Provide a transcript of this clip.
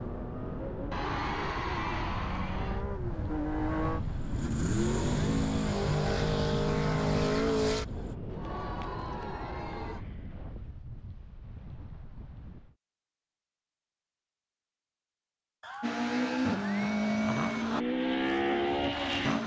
(no speech)